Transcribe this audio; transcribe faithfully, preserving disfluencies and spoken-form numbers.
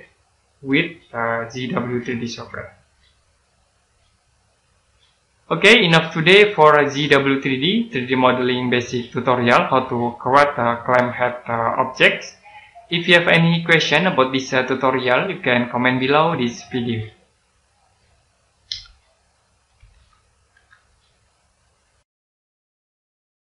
with uh, G W three D software. Okay, enough today for uh, G W three D three D modeling basic tutorial how to create uh, clamp head uh, objects. If you have any question about this uh, tutorial, you can comment below this video.